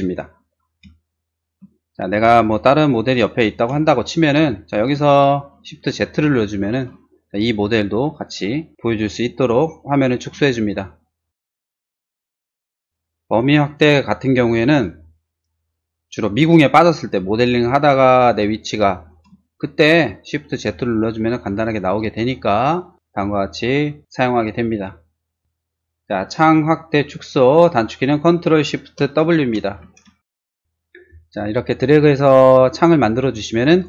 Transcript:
입니다. 자, 내가 뭐 다른 모델이 옆에 있다고 한다고 치면은, 자, 여기서 Shift Z를 눌러주면은, 자, 이 모델도 같이 보여줄 수 있도록 화면을 축소해 줍니다. 범위 확대 같은 경우에는 주로 미궁에 빠졌을 때 모델링 하다가 내 위치가 그때 Shift Z를 눌러주면 간단하게 나오게 되니까 다음과 같이 사용하게 됩니다. 자, 창 확대 축소 단축키는 Ctrl Shift W입니다. 자, 이렇게 드래그해서 창을 만들어 주시면은